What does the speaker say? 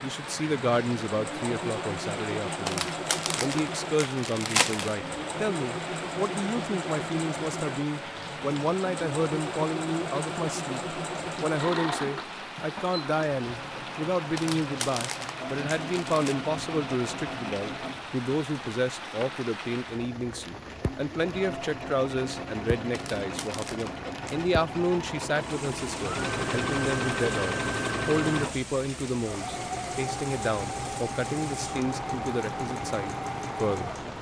You should see the gardens about 3 o'clock on Saturday afternoon, when the excursion's unbeaten right. Tell me, what do you think my feelings must have been when one night I heard him calling me out of my sleep, when I heard him say, "I can't die, Annie," without bidding you goodbye. But it had been found impossible to restrict the ball to those who possessed or could obtain an evening suit, and plenty of check trousers and red neckties were hopping up. In the afternoon, she sat with her sister, helping them with their dog, folding the paper into the molds, pasting it down, or cutting the skins into the requisite size further.